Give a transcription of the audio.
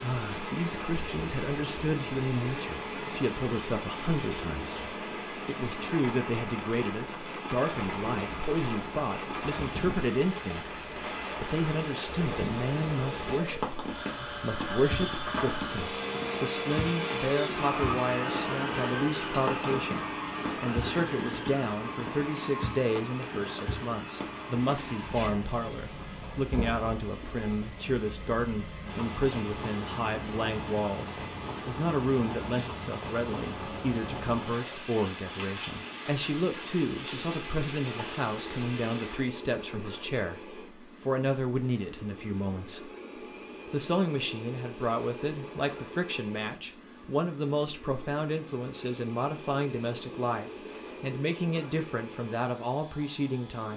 These Christians had understood human nature, she had told herself 100 times. It was true that they had degraded it, darkened life, poisoned thought, misinterpreted instinct. But they had understood that man must worship with self. The slim, bare copper wires snapped on the least provocation, and the circuit was down for 36 days in the first 6 months. The musty farm parlor, looking out onto a prim, cheerless garden imprisoned within high blank walls, was not a room that lent itself readily either to comfort or decoration. As she looked, too, she saw the president of the house coming down the 3 steps from his chair, for another would need it in a few moments. The sewing machine had brought with it, like the friction match, one of the most profound influences in modifying domestic life, and making it different from that of all preceding time.